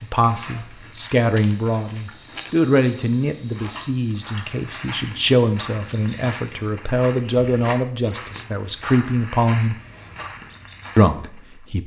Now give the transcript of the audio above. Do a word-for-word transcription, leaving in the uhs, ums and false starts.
posse, scattering broadly, stood ready to nip the besieged in case he should show himself in an effort to repel the juggernaut of justice that was creeping upon him. Drunk, he